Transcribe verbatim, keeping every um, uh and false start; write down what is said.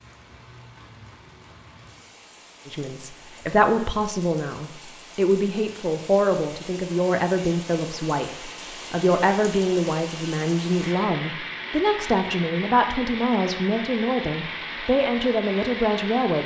If that were possible now, it would be hateful, horrible to think of your ever being Philip's wife, of your ever being the wife of a man you didn't love. The next afternoon, about twenty miles from Milton Northern, they entered on the Little Branch Railway